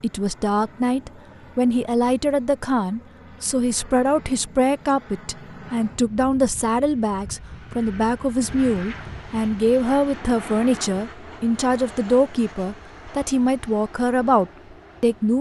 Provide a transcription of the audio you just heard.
It was dark night when he alighted at the khan, so he spread out his prayer carpet and took down the saddlebags from the back of his mule and gave her with her furniture in charge of the doorkeeper that he might walk her about. Take